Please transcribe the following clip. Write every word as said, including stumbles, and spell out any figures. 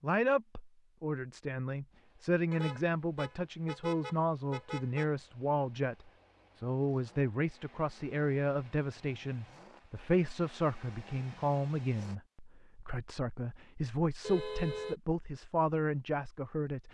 "Line up!" ordered Stanley, setting an example by touching his hose nozzle to the nearest wall jet. So, as they raced across the area of devastation, the face of Sarka became calm again. Cried Sarka, his voice so tense that both his father and Jaska heard it,